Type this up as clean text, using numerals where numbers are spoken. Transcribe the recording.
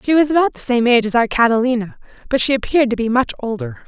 She was about the same age as our Catalina, but she appeared to be much older.